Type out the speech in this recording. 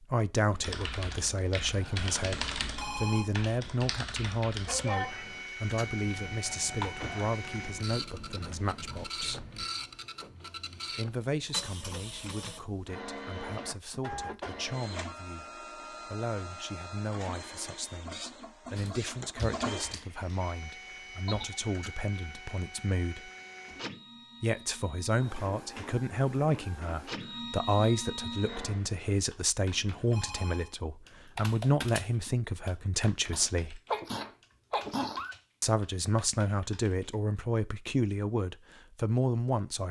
"I doubt it," replied the sailor, shaking his head, "for neither Neb nor Captain Harding smoke, and I believe that Mr. Spilett would rather keep his notebook than his matchbox." In Vivacious company she would have called it, and perhaps have thought it, a charming view. Alone she had no eye for such things, an indifference characteristic of her mind, and not at all dependent upon its mood. Yet, for his own part, he couldn't help liking her. The eyes that had looked into his at the station haunted him a little, and would not let him think of her contemptuously. Savages must know how to do it, or employ a peculiar wood, for more than once I